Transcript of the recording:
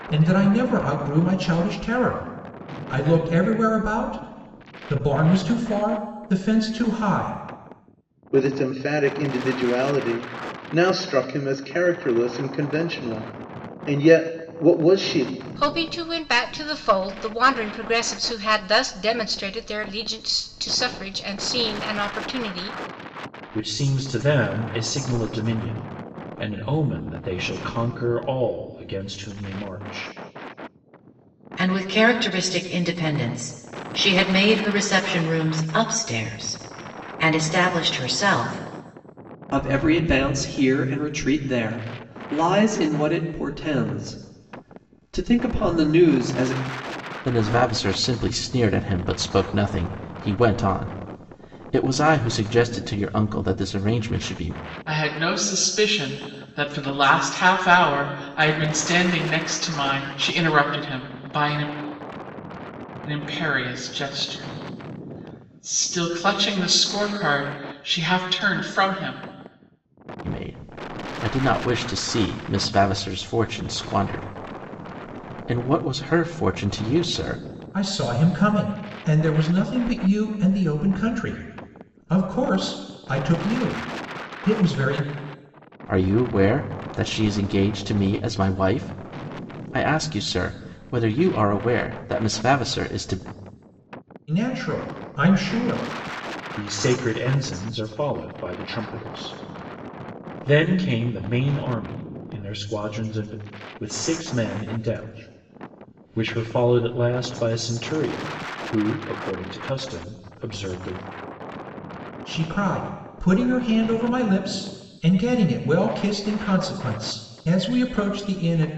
and that I never outgrew my childish terror. I looked everywhere about. The barn was too far, the fence too high. With its emphatic individuality, now struck him as characterless and conventional. And yet, what was she? Hoping to win back to the fold the wandering progressives who had thus demonstrated their allegiance to suffrage and seen an opportunity, which seems to them a signal of dominion, and an omen that they shall conquer all against whom they march. And with characteristic independence, she had made her reception rooms upstairs, and established herself. Of every advance here and retreat there, lies in what it portends. To think upon the news as it... And as Vavasor simply sneered at him but spoke nothing, he went on. It was I who suggested to your uncle that this arrangement should be... I had no suspicion that for the last half hour I had been standing next to mine. She interrupted him by an imperious gesture. Still clutching the scorecard, she half turned from him. I did not wish to see Miss Vavasor's fortune squandered. And what was her fortune to you, sir? I saw him coming, and there was nothing but you and the open country. Of course, I took you. It was very... Are you aware that she is engaged to me as my wife? I ask you, sir, whether you are aware that Miss Vavasor is to... Natural, I'm sure. The sacred ensigns are followed by the trumpeters. Then came the main army in their squadrons with 6 men in depth, which were followed at last by a centurion, who, according to custom, observed it. She cried, putting her hand over my lips, and getting it well kissed in consequence, as we approached the inn at